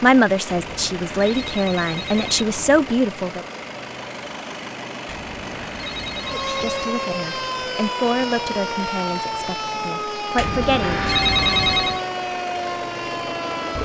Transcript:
My mother says that she was Lady Caroline, and that she was so beautiful that just to look at her, and Flora looked at her companions expectantly, quite forgetting that she